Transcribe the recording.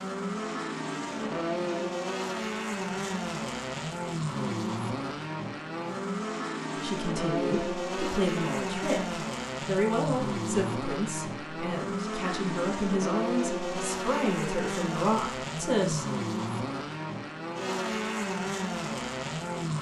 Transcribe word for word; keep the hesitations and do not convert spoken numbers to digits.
She continued to play them all a trick. Very well, said the prince, and, catching her up in his arms, sprang with her from rock to sleep.